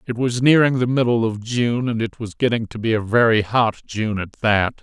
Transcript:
It was nearing the middle of June, and it was getting to be a very hot June at that.